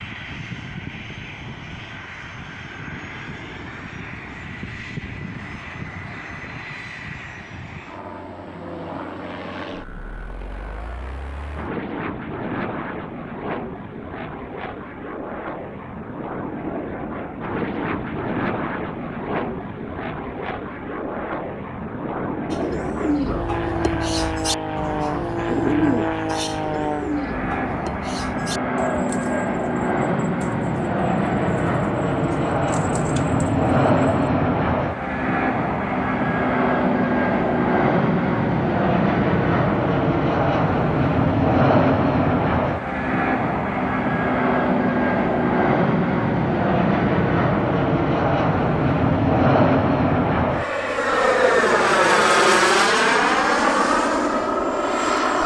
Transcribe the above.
(no speech)